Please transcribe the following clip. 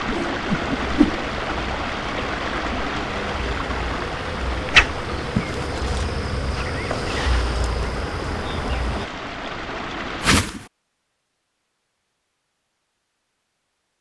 (no speech)